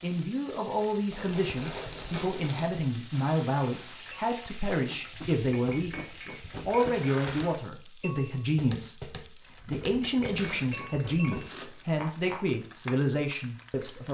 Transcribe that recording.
In view of all these conditions, people inhabiting Nile Valley had to perish if they were weak, or regulate the water if they had genius. The ancient Egyptians had genius, hence they created civilization of